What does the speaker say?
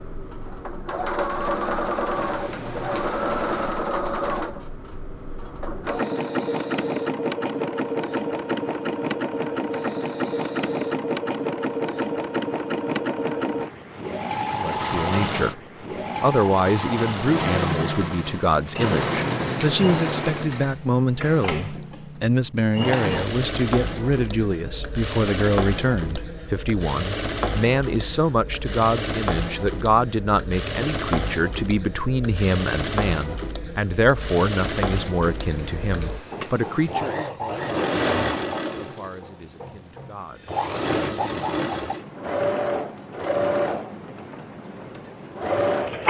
Celestial nature. Otherwise, even brute animals would be to God's image. But she is expected back momentarily, and Miss Berengaria wished to get rid of Julius before the girl returned. 51. Man is so much to God's image that God did not make any creature to be between him and man, and therefore nothing is more akin to him. But a creature is so far as it is akin to God.